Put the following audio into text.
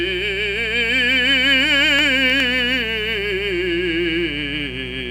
(no speech)